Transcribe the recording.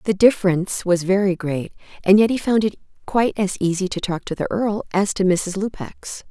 The difference was very great, and yet he found it quite as easy to talk to the Earl as to Mrs. Lupex.